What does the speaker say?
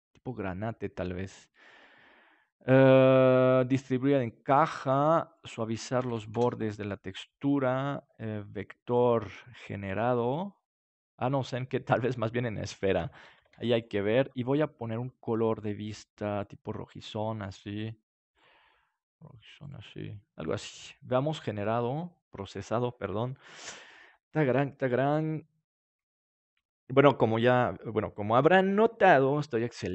tipo granate tal vez. Distribuir en caja, suavizar los bordes de la textura, vector generado. No sé en qué, tal vez más bien en esfera. Ahí hay que ver. Y voy a poner un color de vista tipo rojizón, así. Rojizón, así. Algo así. Veamos procesado, perdón. Bueno, como habrán notado, estoy excelente.